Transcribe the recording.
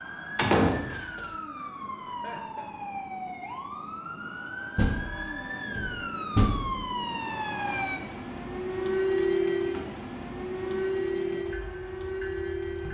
(no speech)